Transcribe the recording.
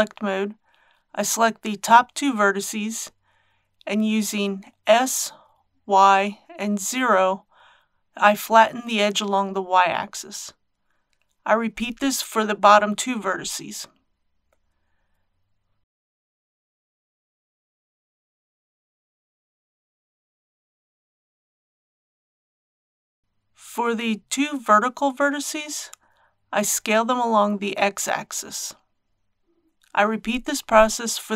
select mode, I select the top 2 vertices, and using S, Y, and 0, I flatten the edge along the y-axis. I repeat this for the bottom 2 vertices. For the 2 vertical vertices, I scale them along the x-axis. I repeat this process for